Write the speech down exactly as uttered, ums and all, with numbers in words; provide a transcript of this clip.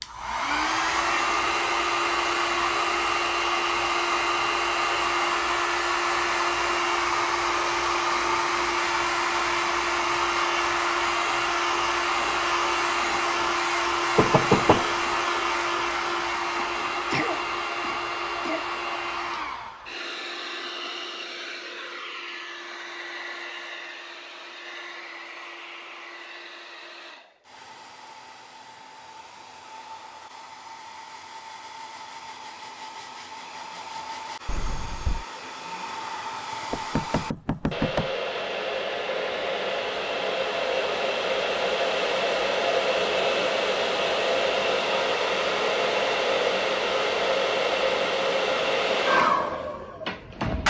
(no speech)